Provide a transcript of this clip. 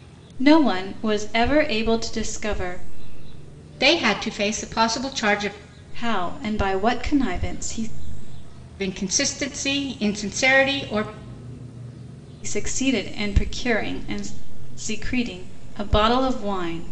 no one was ever able to discover. They had to face the possible charge of how and by what connivance inconsistency, insincerity, or he succeeded in procuring and secreting a bottle of wine